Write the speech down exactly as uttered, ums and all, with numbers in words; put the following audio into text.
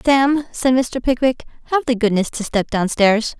"Sam," said Mister Pickwick, "have the goodness to step downstairs."